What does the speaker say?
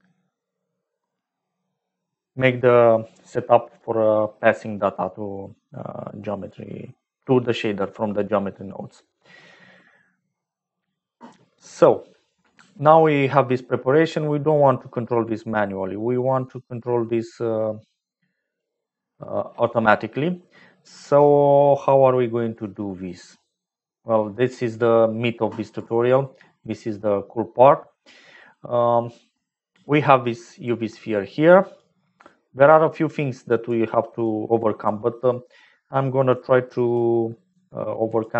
make the setup for passing data to geometry, to the shader from the geometry nodes. So now we have this preparation. We don't want to control this manually. We want to control this automatically. So how are we going to do this? Well, this is the meat of this tutorial. This is the cool part. We have this UV sphere here. There are a few things that we have to overcome, but I'm going to try to overcome